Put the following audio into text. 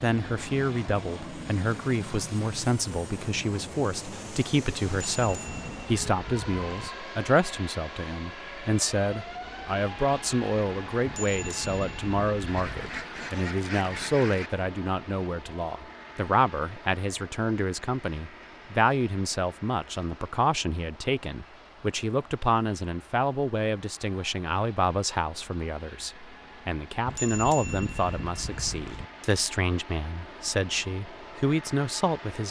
Then her fear redoubled, and her grief was the more sensible because she was forced to keep it to herself. He stopped his mules, addressed himself to him, and said, "I have brought some oil a great way to sell at tomorrow's market, and it is now so late that I do not know where to lodge." The robber, at his return to his company, valued himself much on the precaution he had taken, which he looked upon as an infallible way of distinguishing Ali Baba's house from the others, and the captain and all of them thought it must succeed. "This strange man," said she, "who eats no salt with his